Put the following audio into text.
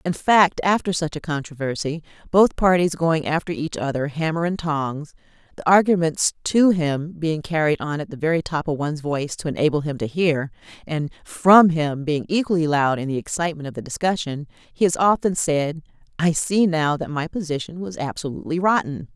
In fact, after such a controversy, both parties going after each other hammer and tongs, the arguments to him being carried on at the very top of one's voice to enable him to hear, and from him being equally loud in the excitement of the discussion, he has often said, "I see now that my position was absolutely rotten."